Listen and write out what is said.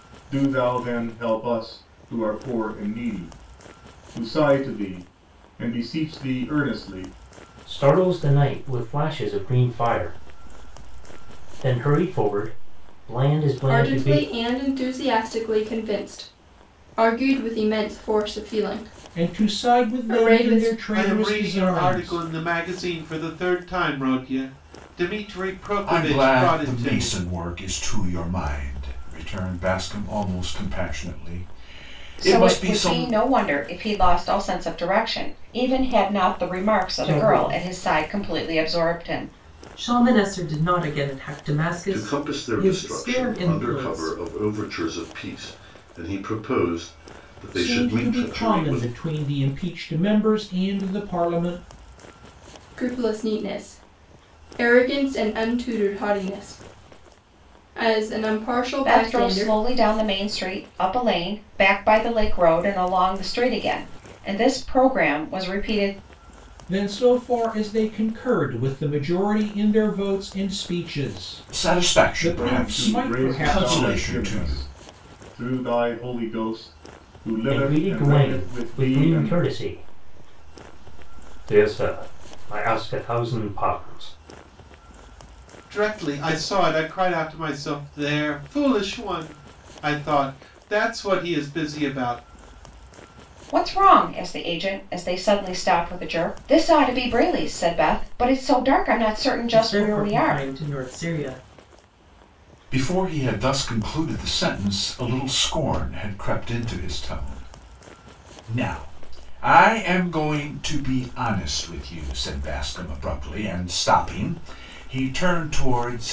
Do thou then help us who are poor and needy, who sigh to thee, and beseech thee earnestly. Startles the night with flashes of green fire. Then hurry forward, bland as bland to be. Ardently and enthusiastically convinced. Argued with immense force of feeling. And to side with them in their traitorous designs. I am reading your article in the magazine for the 3rd time, Rodya. Dmitri Prokofiev brought it to me. I'm glad the Mason work is to your mind, returned Bascom almost compassionately. So it would be no wonder if he lost all sense of direction, even had not the remarks of the girl at his side completely absorbed him. Shalmaneser did not again attack Damascus. To compass their destruction under cover of overtures of peace, and he proposed that they should meet to be common between the impeached members and the Parliament. Scrupulous neatness, arrogance, and untutored haughtiness. As an impartial bystander, drove slowly down the main street, up a lane, back by the lake road, and along the street again. And this program was repeated. Then so far as they concurred with the majority in their votes and speeches. Satisfaction, perhaps, consolation to you. Through thy Holy Ghost, who liveth and reigneth with thee in courtesy. Dear sir, I ask 1,000 pardons. Directly I saw it, I cried out to myself, there, foolish one. I thought, that's what he is busy about. What's wrong? Asked the agent, as they suddenly stopped with a jerk. This ought to be Braley's, said Beth, but it's so dark I'm not certain just where we are. To North Syria. Before he had thus concluded the sentence, a little scorn had crept into his tone. Now, I am going to be honest with you, said Bascom abruptly, and stopping, he turned towards